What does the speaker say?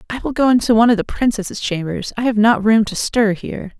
I will go into one of the princess's chambers. I have not room to stir here.